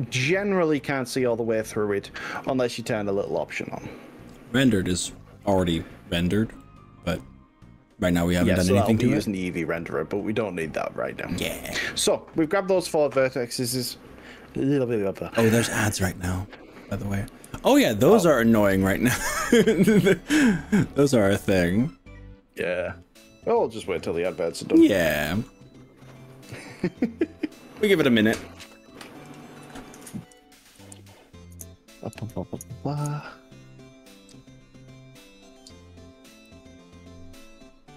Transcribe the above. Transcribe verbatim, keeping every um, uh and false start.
generally can't see all the way through it unless you turn a little option on. Rendered is already rendered, but right now we haven't yeah, done so anything to it. Using the Eevee renderer, but we don't need that right now. Yeah. So we've grabbed those four vertexes. A little bit of that. Oh, there's ads right now, by the way. Oh yeah, those oh. are annoying right now. Those are a thing. Yeah. Well, we'll just wait till the adverts are done. Yeah. We give it a minute.